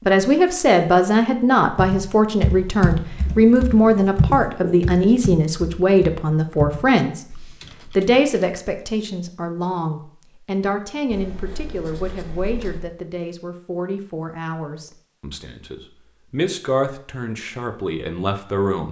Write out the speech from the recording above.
But as we have said, Bazin had not, by his fortunate return, removed more than a part of the uneasiness which weighed upon the four friends. The days of expectations are long, and D'Artagnan in particular would have wagered that the days were 44 hours. Miss Garth turned sharply and left the room.